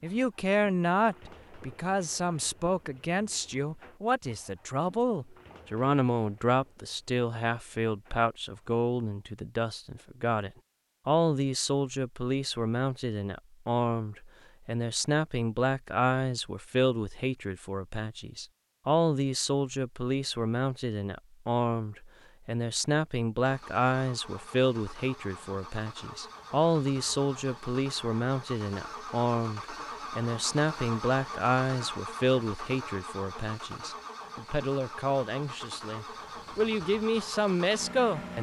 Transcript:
If you care not, because some spoke against you, what is the trouble? Geronimo dropped the still half-filled pouch of gold into the dust and forgot it. All these soldier police were mounted and armed, and their snapping black eyes were filled with hatred for Apaches. All these soldier police were mounted and armed, and their snapping black eyes were filled with hatred for Apaches. All these soldier police were mounted and armed, and their snapping black eyes were filled with hatred for Apaches. The peddler called anxiously, "Will you give me some mescal?"